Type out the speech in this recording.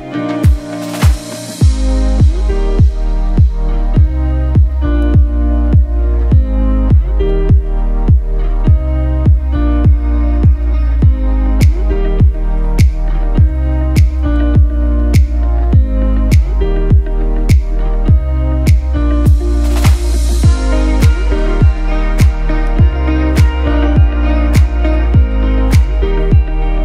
(no speech)